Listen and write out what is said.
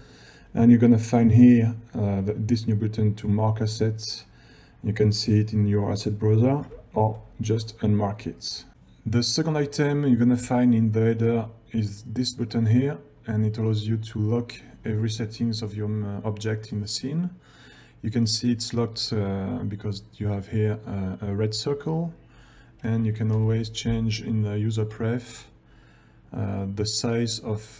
And you're going to find here this new button to mark assets. You can see it in your asset browser or just unmark it. The second item you're going to find in the header is this button here, and it allows you to lock every settings of your object in the scene. You can see it's locked because you have here a red circle, and you can always change in the user pref the size of